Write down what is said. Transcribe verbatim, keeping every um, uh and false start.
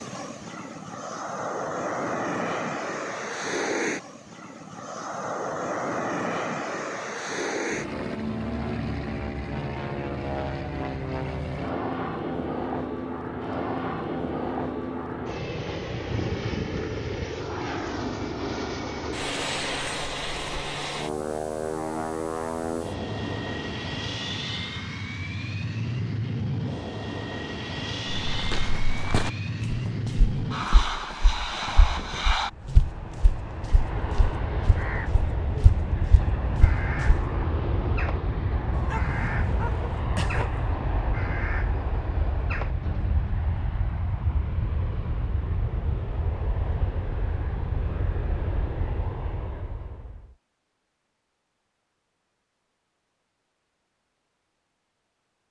(no speech)